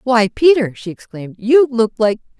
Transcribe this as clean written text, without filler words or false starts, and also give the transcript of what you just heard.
"Why, Peter," she exclaimed, "you look like